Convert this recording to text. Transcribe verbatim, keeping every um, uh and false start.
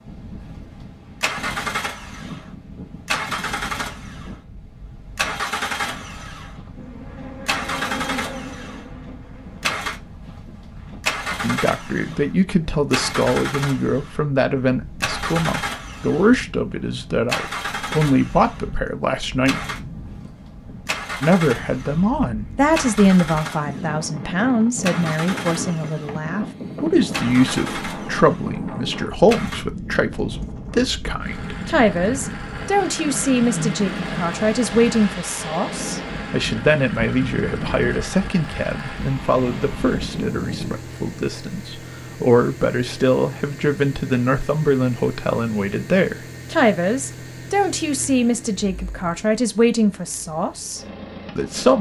Doctor, that you can tell the skull of a Negro from that of an Eskimo. The worst of it is that I only bought the pair last night. Never had them on. That is the end of all five thousand pounds, said Mary, forcing a little laugh. What is the use of troubling Mister Holmes with trifles of this kind? Chivers, don't you see Mister Jacob Cartwright is waiting for sauce? I should then at my leisure have hired a second cab and followed the first at a respectful distance. Or, better still, have driven to the Northumberland Hotel and waited there. Chivers, don't you see Mister Jacob Cartwright is waiting for sauce? The sub